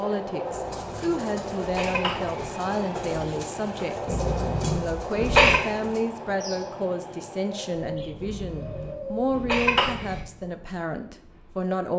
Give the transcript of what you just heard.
politics, who had till then only felt silently on these subjects. In loquacious families Bradlaugh caused dissension and division, more real perhaps than apparent, for not